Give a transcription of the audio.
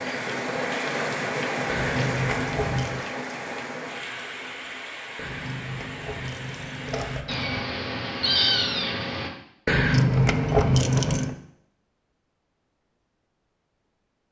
(no speech)